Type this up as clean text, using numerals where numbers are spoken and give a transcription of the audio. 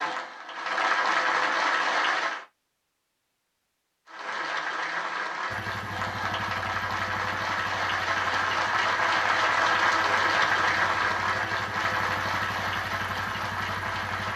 (no speech)